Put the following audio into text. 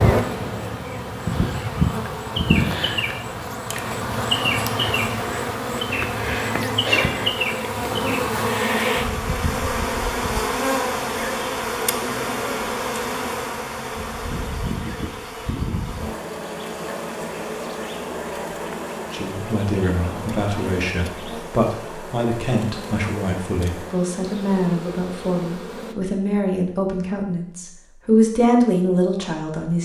My dear, without erasure, but by the Kent I shall write fully. Will said a man of about 40, with a merry and open countenance, who was dandling a little child on his